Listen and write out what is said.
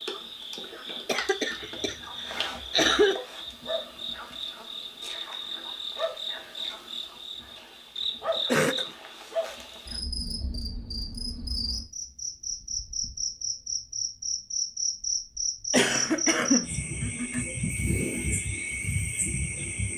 (no speech)